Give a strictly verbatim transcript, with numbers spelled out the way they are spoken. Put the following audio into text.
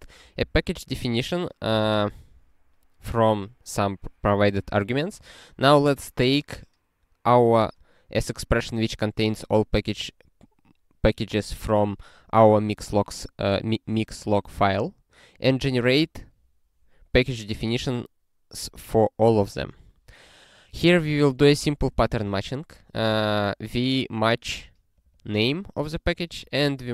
a package definition uh, from some provided arguments. Now let's take our S expression, which contains all package packages from our mixlogs uh, mi mixlog file, and generate package definitions for all of them. Here we will do a simple pattern matching. Uh, we match name of the package and we